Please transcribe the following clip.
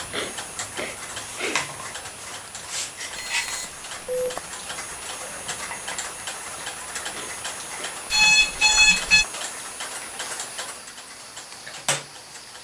(no speech)